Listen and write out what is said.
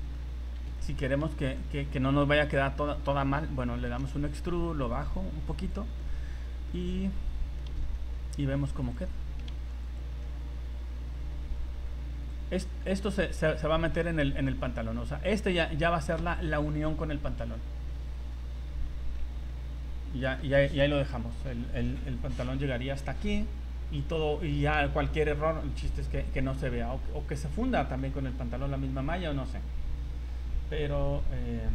Si queremos que no nos vaya a quedar toda mal, bueno, le damos un extrude, lo bajo un poquito y vemos cómo queda. Esto se va a meter en el pantalón, o sea, ya va a ser la unión con el pantalón. Y ahí lo dejamos. El pantalón llegaría hasta aquí y todo, y ya cualquier error, el chiste es que no se vea, o que se funda también con el pantalón la misma malla, o no sé. Pero